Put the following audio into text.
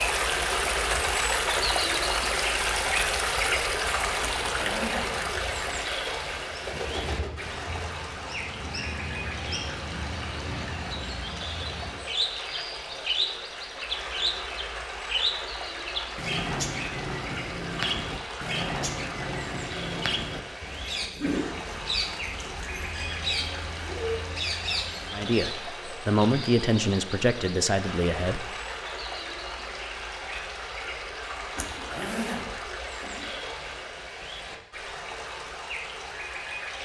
The moment the attention is projected decidedly ahead,